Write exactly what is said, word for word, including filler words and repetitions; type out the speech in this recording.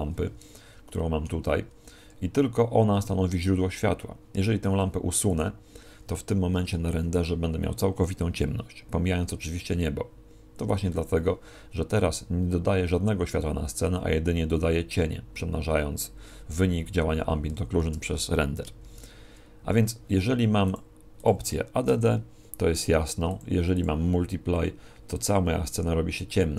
lampy, którą mam tutaj, i tylko ona stanowi źródło światła. Jeżeli tę lampę usunę, to w tym momencie na renderze będę miał całkowitą ciemność, pomijając oczywiście niebo. To właśnie dlatego, że teraz nie dodaję żadnego światła na scenę, a jedynie dodaję cienie, przemnażając wynik działania Ambient Occlusion przez render. A więc jeżeli mam opcję A D D, to jest jasno, jeżeli mam Multiply, to cała moja scena robi się ciemna.